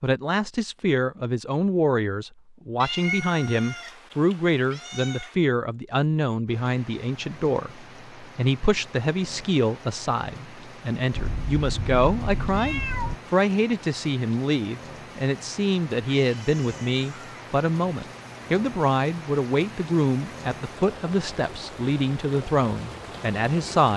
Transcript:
But at last his fear of his own warriors, watching behind him, grew greater than the fear of the unknown behind the ancient door, and he pushed the heavy skeel aside and entered. "You must go?" I cried, for I hated to see him leave, and it seemed that he had been with me but a moment. Here the bride would await the groom at the foot of the steps leading to the throne, and at his side